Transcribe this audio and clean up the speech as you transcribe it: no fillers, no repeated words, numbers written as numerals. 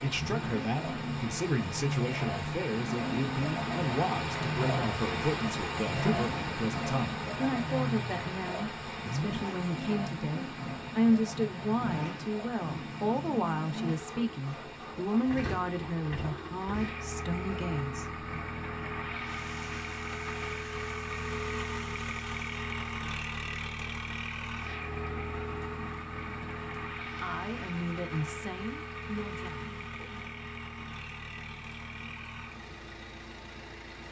It struck her that, considering the situation of affairs, it would be unwise to break off her acquaintance with Cooper at the present time. When I thought of that now, especially when he came today, I understood why too well. All the while she was speaking, the woman regarded her with a hard, stony gaze. I am neither insane nor drunk.